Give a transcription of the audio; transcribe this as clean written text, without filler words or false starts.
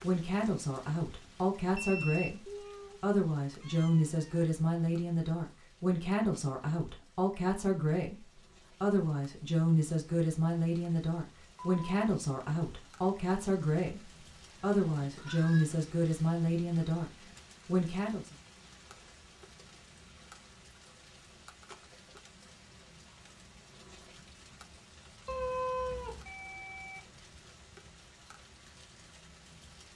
When candles are out, all cats are grey. Otherwise, Joan is as good as my lady in the dark. When candles are out, all cats are grey. Otherwise, Joan is as good as my lady in the dark. When candles are out, all cats are grey. Otherwise, Joan is as good as my lady in the dark. When candles...